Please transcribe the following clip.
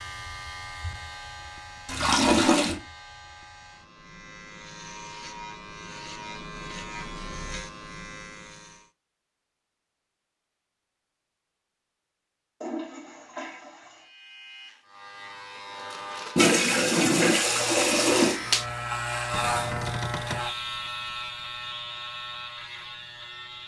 (no speech)